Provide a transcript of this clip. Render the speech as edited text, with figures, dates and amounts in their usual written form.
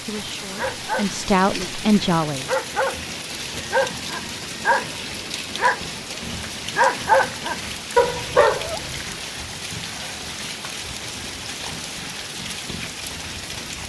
He was short and stout and jolly.